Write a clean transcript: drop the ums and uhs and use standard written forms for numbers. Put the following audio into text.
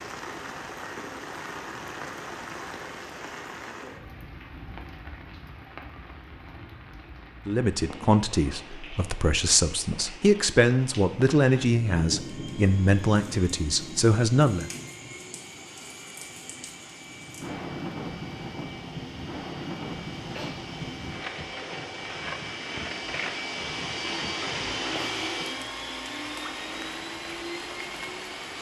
Limited quantities of the precious substance. He expends what little energy he has in mental activities, so has none left.